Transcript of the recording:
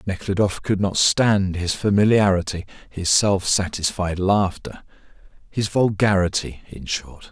Nekhludoff could not stand his familiarity, his self-satisfied laughter, his vulgarity, in short.